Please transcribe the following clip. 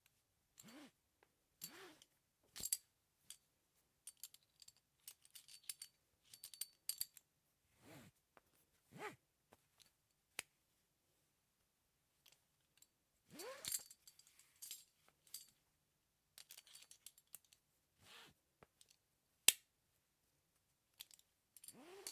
(no speech)